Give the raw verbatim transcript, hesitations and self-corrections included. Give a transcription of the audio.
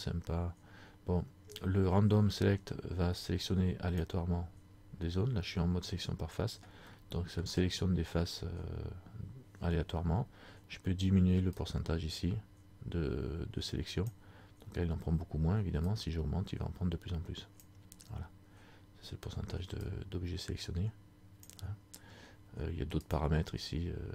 sympa. Bon, le random select va sélectionner aléatoirement des zones. Là, je suis en mode sélection par face, donc ça me sélectionne des faces euh, aléatoirement. Je peux diminuer le pourcentage ici de, de sélection. Donc là, il en prend beaucoup moins, évidemment. Si j'augmente, il va en prendre de plus en plus. Voilà. C'est le pourcentage d'objets sélectionnés. Hein. Euh, il y a d'autres paramètres ici. Euh,